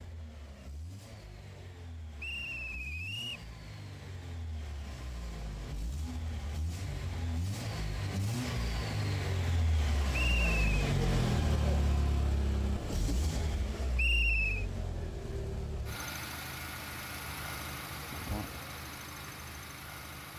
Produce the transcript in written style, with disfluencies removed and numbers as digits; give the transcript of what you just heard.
(no speech)